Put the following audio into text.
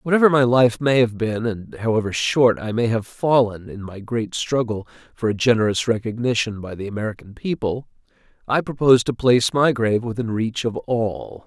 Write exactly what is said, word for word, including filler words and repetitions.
Whatever my life may have been, and however short I may have fallen in my great struggle for a generous recognition by the American people, I propose to place my grave within reach of all.